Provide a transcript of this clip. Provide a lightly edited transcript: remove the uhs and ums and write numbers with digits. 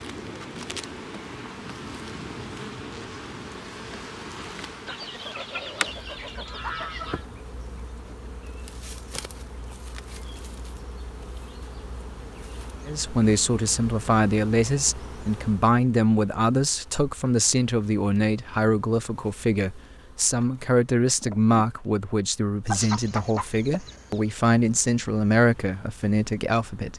When they sought to simplify their letters and combine them with others, took from the center of the ornate hieroglyphical figure some characteristic mark with which they represented the whole figure. We find in Central America a phonetic alphabet.